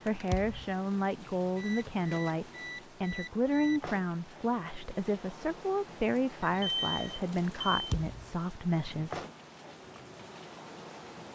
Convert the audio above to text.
Her hair shone like gold in the candlelight, and her glittering crown flashed as if a circle of fairy fireflies had been caught in its soft meshes.